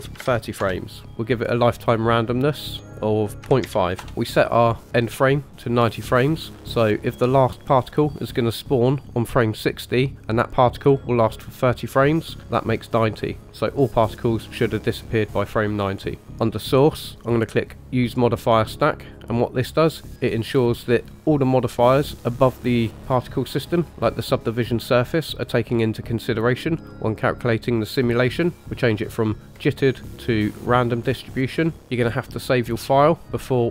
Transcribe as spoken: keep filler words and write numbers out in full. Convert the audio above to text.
thirty frames. We'll give it a lifetime randomness of zero point five. We set our end frame to ninety frames, so if the last particle is going to spawn on frame sixty and that particle will last for thirty frames, that makes ninety. So all particles should have disappeared by frame ninety. Under source, I'm going to click use modifier stack, and what this does, it ensures that all the modifiers above the particle system, like the subdivision surface, are taken into consideration when calculating the simulation. We change it from jittered to random distribution. You're going to have to save your file before